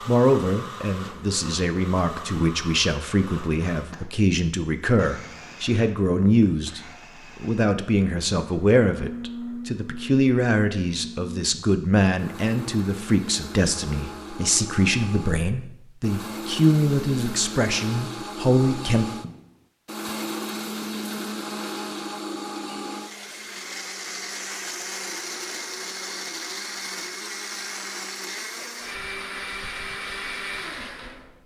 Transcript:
Moreover, and this is a remark to which we shall frequently have occasion to recur, she had grown used, without being herself aware of it, to the peculiarities of this good man and to the freaks of destiny. A secretion of the brain? The cumulative expression, wholly